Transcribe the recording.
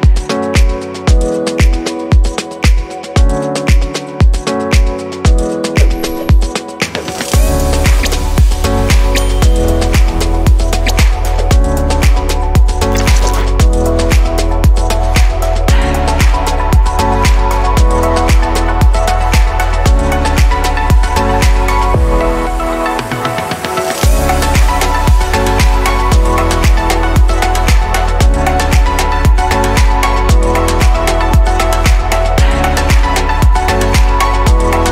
(no speech)